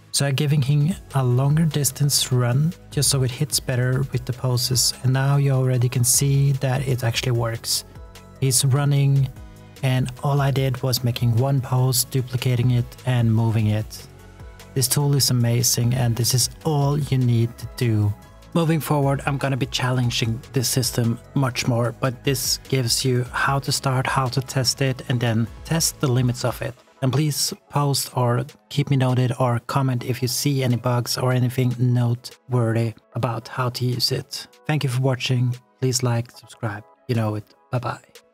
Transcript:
So I'm giving him a longer distance run just so it hits better with the poses, and now you already can see that it actually works. He's running and all I did was making one pose, duplicating it and moving it. This tool is amazing and this is all you need to do. Moving forward, I'm gonna be challenging this system much more, but this gives you how to start, how to test it, and then test the limits of it. And please post or keep me noted or comment if you see any bugs or anything noteworthy about how to use it. Thank you for watching. Please like, subscribe. You know it. Bye bye.